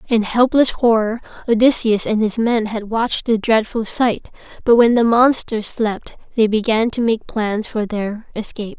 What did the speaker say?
In helpless horror, Odysseus and his men had watched the dreadful sight, but when the monsters slept, they began to make plans for their escape.